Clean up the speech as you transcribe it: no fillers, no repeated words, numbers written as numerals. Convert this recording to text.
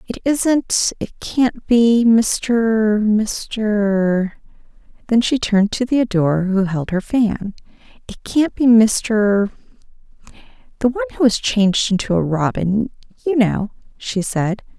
It can't be Mr. Then she turned to the adorer who held her fan. It can't be Mr. The one who was changed into a robin, you know, she said.